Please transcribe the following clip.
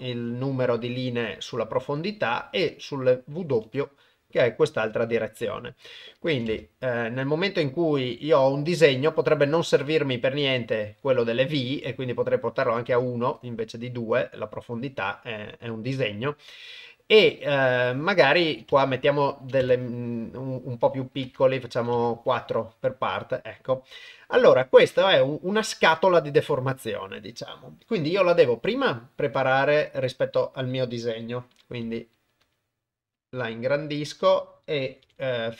il numero di linee sulla profondità e sulle W che è quest'altra direzione. Quindi nel momento in cui io ho un disegno potrebbe non servirmi per niente quello delle V e quindi potrei portarlo anche a 1 invece di 2, la profondità è un disegno. E magari qua mettiamo un po' più piccoli, facciamo 4 per parte, ecco. Allora questa è una scatola di deformazione, diciamo. Quindi io la devo prima preparare rispetto al mio disegno, quindi la ingrandisco e